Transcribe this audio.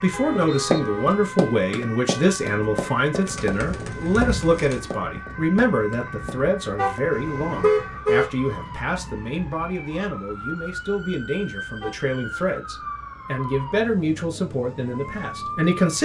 Before noticing the wonderful way in which this animal finds its dinner, let us look at its body. Remember that the threads are very long. After you have passed the main body of the animal, you may still be in danger from the trailing threads, and give better mutual support than in the past. And you consider